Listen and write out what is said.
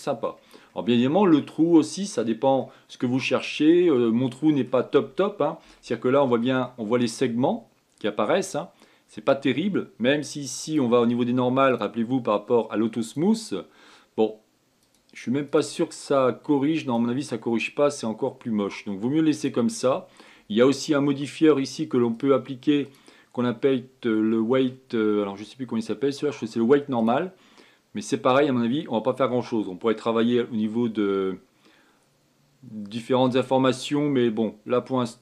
sympa. Alors bien évidemment, le trou aussi, ça dépend ce que vous cherchez. Mon trou n'est pas top, hein. C'est-à-dire que là, on voit les segments qui apparaissent, hein. C'est pas terrible, même si ici, on va au niveau des normales, rappelez-vous, par rapport à l'autosmooth. Bon, je suis même pas sûr que ça corrige. Non, à mon avis, ça corrige pas, c'est encore plus moche. Donc, vaut mieux laisser comme ça. Il y a aussi un modifieur ici que l'on peut appliquer, qu'on appelle le weight, alors je sais plus comment il s'appelle, celui-là, c'est le weight normal. Mais c'est pareil, à mon avis, on va pas faire grand-chose. On pourrait travailler au niveau de différentes informations, mais bon, là pour l'instant,